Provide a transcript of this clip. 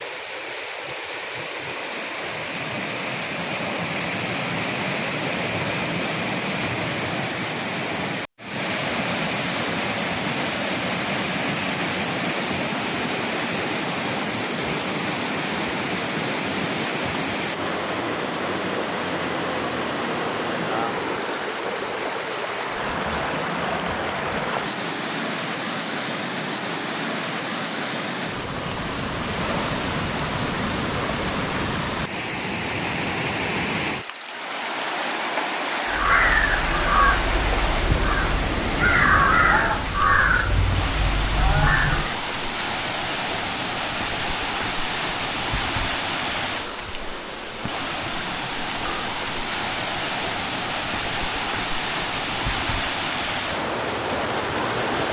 Yeah.